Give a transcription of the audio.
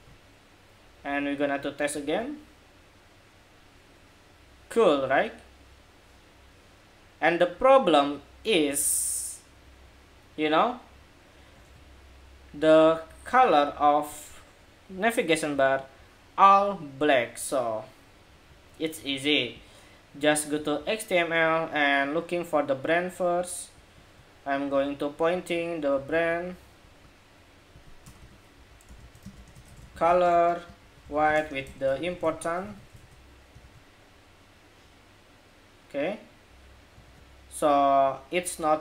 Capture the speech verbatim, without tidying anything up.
And we're gonna to test again. Cool, right? And the problem is, you know, the color of navigation bar all black, so it's easy. Just go to H T M L and looking for the brand first. I'm going to pointing the brand, color white with the important. Okay, so it's not